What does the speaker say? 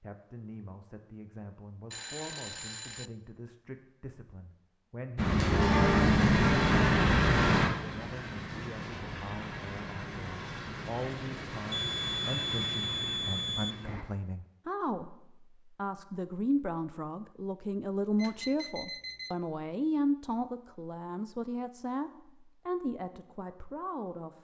Captain Nemo set the example and was foremost in submitting to this strict discipline. When he was another entry under the high air outdoors, always calm, unflinching, and uncomplaining. "How?" asked the green-brown frog, looking a little more cheerful. "I'm away and told the clams what he had said, and he acted quite proud of